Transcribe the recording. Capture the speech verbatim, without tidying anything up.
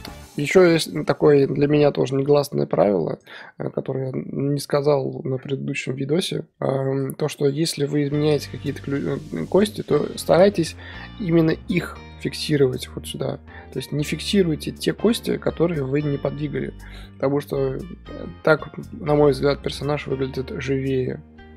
Еще есть такое для меня тоже негласное правило, которое я не сказал на предыдущем видосе. То, что если вы изменяете какие-то кости, то старайтесь именно их фиксировать вот сюда. То есть не фиксируйте те кости, которые вы не подвигали. Потому что так, на мой взгляд, персонаж выглядит живее.